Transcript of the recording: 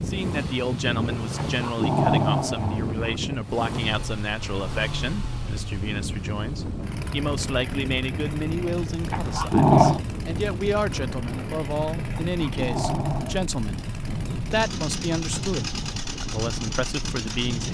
Seeing that the old gentleman was generally cutting off some near relation or blocking out some natural affection, Mr. Venus rejoins, he most likely made a good many wills and codicils. And yet we are gentlemen, above all, in any case, gentlemen. That must be understood. No less impressive for the beings